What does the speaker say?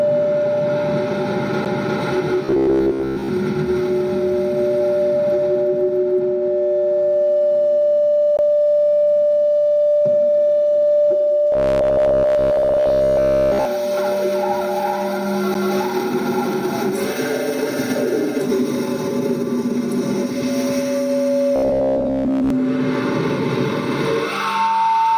(no speech)